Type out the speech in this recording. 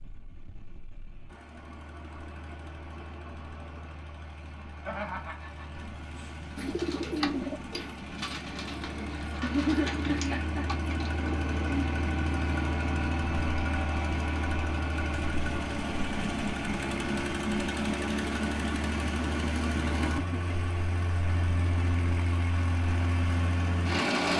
(no speech)